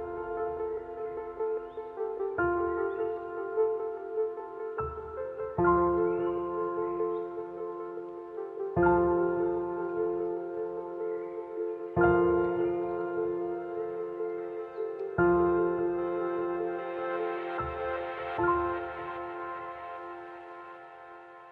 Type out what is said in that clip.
(no speech)